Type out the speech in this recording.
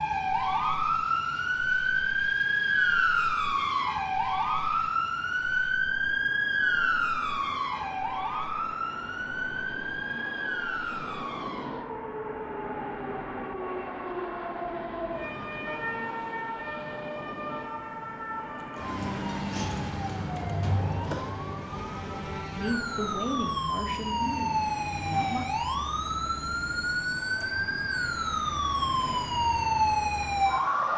Meet the waning Martian moon, Nama.